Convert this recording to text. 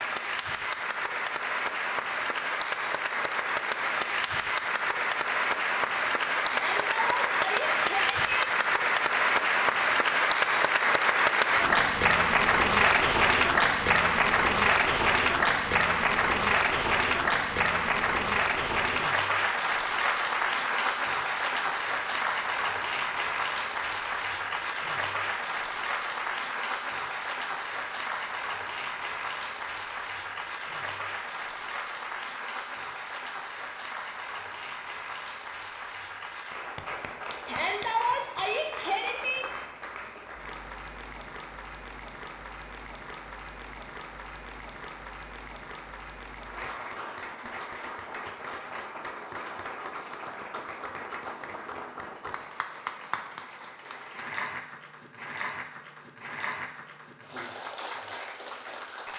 (no speech)